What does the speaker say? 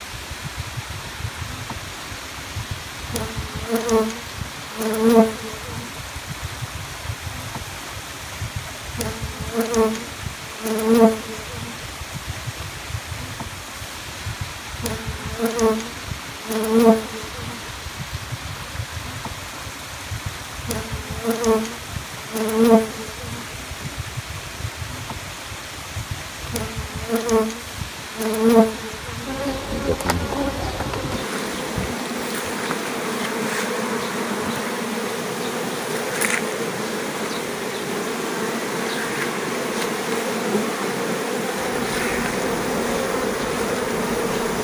(no speech)